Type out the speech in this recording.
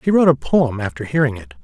He wrote a poem after hearing it.